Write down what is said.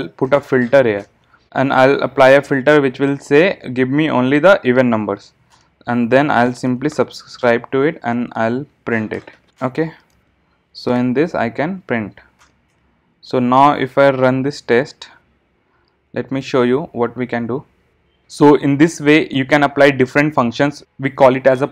put a filter here, and I'll apply a filter which will say give me only the even numbers, and then I'll simply subscribe to it and I'll print it. Okay, so in this I can print. So now if I run this test, let me show you what we can do. So in this way you can apply different functions. We call it as a